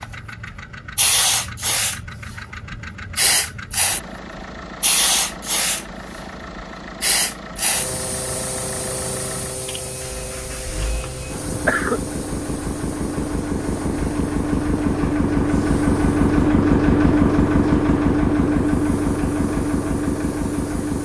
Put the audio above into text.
(no speech)